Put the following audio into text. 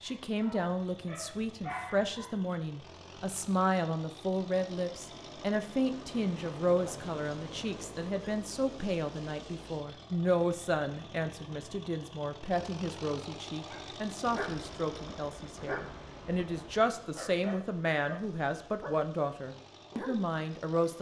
She came down looking sweet and fresh as the morning, a smile on the full red lips, and a faint tinge of rose color on the cheeks that had been so pale the night before. "No, son," answered Mr. Dinsmore, patting his rosy cheek and softly stroking Elsie's hair. "And it is just the same with a man who has but one daughter." In her mind arose